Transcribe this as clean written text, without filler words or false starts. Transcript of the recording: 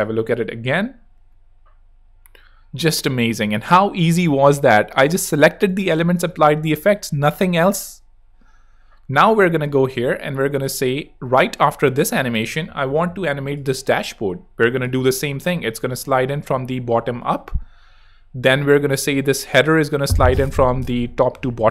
Have a look at it again. Just amazing. And how easy was that? I just selected the elements, applied the effects, nothing else. Now we're going to go here and we're going to say right after this animation, I want to animate this dashboard. We're going to do the same thing. It's going to slide in from the bottom up. Then we're going to say this header is going to slide in from the top to bottom.